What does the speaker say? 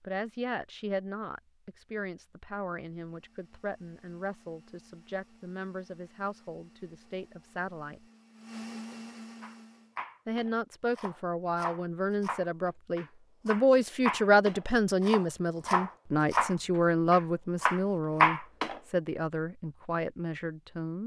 but as yet she had not experienced the power in him which could threaten and wrestle to subject the members of his household to the state of satellite. They had not spoken for a while when Vernon said abruptly, "The boy's future rather depends on you, Miss Middleton." "Night since you were in love with Miss Milroy," said the other in quiet, measured tones.